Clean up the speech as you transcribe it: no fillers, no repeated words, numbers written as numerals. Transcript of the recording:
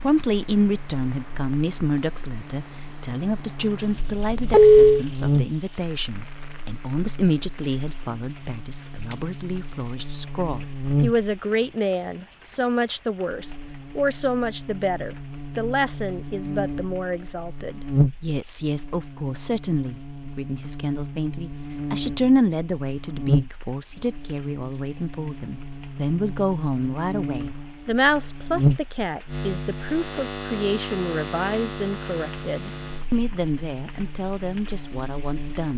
Promptly in return had come Miss Murdoch's letter, telling of the children's delighted acceptance of the invitation, and almost immediately had followed Patty's elaborately flourished scrawl. He was a great man, so much the worse, or so much the better. The lesson is but the more exalted. Yes, of course, certainly, agreed Mrs. Kendall faintly, as she turned and led the way to the big four-seated carry-all waiting for them. Then we'll go home right away. The mouse plus the cat is the proof of creation revised and corrected. Meet them there and tell them just what I want done.